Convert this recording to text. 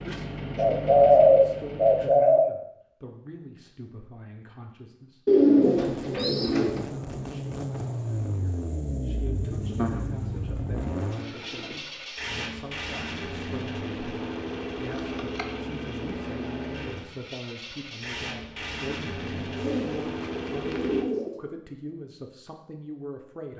The really stupefying consciousness. She had touched on the passage of their some factors for yes, since as you say, so far as people make out ordinary, could it to you as of something you were afraid of?